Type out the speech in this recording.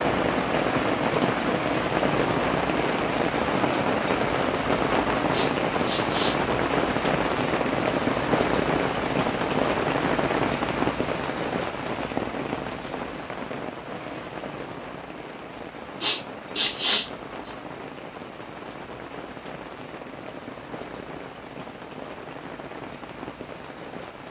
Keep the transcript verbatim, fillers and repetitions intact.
(no speech)